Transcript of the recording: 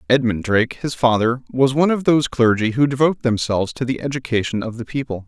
Edmund Drake, his father, was one of those clergy who devote themselves to the education of the people.